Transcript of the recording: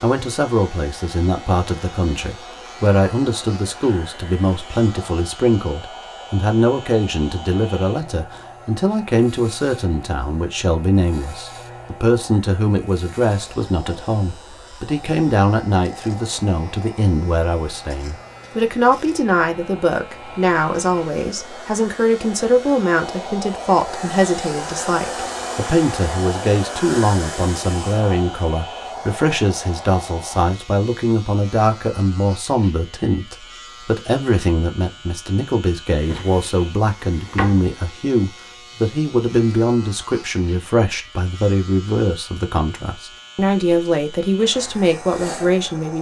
I went to several places in that part of the country, where I understood the schools to be most plentifully sprinkled, and had no occasion to deliver a letter until I came to a certain town which shall be nameless. The person to whom it was addressed was not at home, but he came down at night through the snow to the inn where I was staying. But it cannot be denied that the book, now as always, has incurred a considerable amount of hinted fault and hesitated dislike. The painter who has gazed too long upon some glaring colour refreshes his dazzled sight by looking upon a darker and more sombre tint, but everything that met Mr. Nickleby's gaze wore so black and gloomy a hue that he would have been beyond description refreshed by the very reverse of the contrast. An idea of late that he wishes to make what reparation may be